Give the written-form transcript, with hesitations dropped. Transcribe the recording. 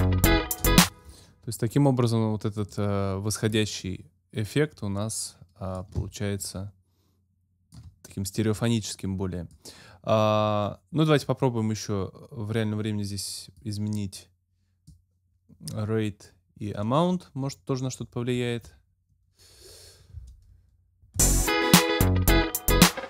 То есть таким образом вот этот восходящий эффект у нас получается таким стереофоническим более. Ну, давайте попробуем еще в реальном времени здесь изменить rate и amount. Может, тоже на что-то повлияет.